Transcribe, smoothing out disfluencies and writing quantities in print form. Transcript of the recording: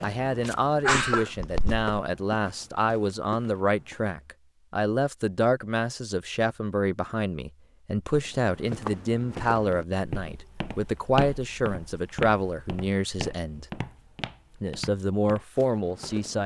I had an odd intuition that now, at last, I was on the right track. I left the dark masses of Shaphambury behind me and pushed out into the dim pallor of that night with the quiet assurance of a traveler who nears his end. Of the more formal seaside